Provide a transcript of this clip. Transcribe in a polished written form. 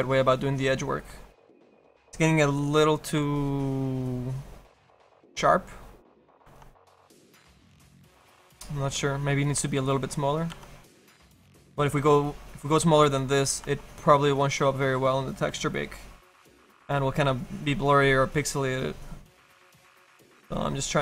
way about doing the edge work. It's getting a little too sharp. I'm not sure. Maybe it needs to be a little bit smaller. But if we go smaller than this, it probably won't show up very well in the texture bake, and will kind of be blurry or pixelated. So I'm just trying